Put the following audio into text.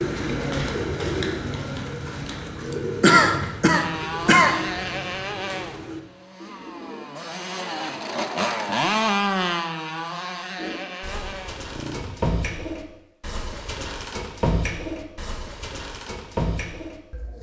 (no speech)